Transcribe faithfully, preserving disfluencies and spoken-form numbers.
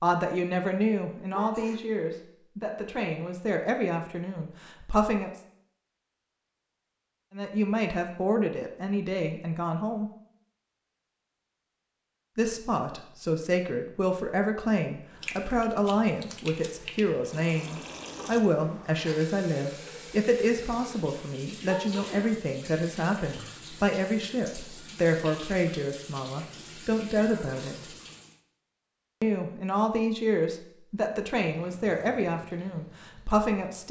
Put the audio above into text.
Odd that you never knew, in all these years, that the train was there every afternoon, puffing its, and that you might have boarded it any day and gone home. This spot, so sacred, will forever claim a proud alliance with its hero's name. I will, as sure as I live, if it is possible for me, let you know everything that has happened by every ship. Therefore, pray, dearest mamma, don't doubt about it. I knew, in all these years, that the train was there every afternoon, puffing out